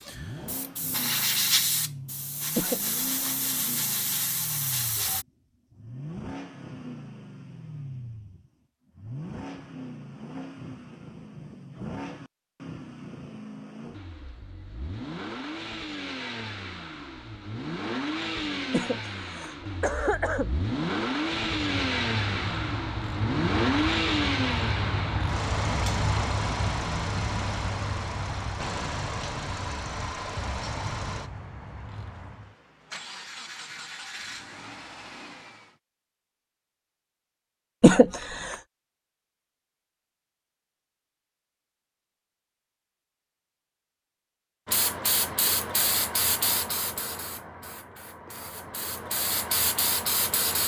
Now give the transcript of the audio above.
(no speech)